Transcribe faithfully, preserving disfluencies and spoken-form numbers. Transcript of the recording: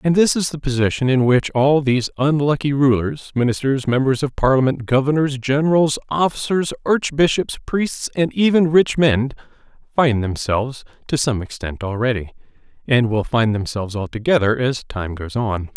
And this is the position in which all these unlucky rulers, ministers, members of parliament, governors, generals, officers, archbishops, priests, and even rich men find themselves to some extent already, and will find themselves altogether as time goes on.